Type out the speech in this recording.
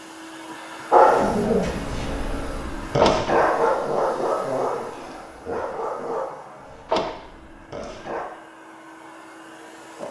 (no speech)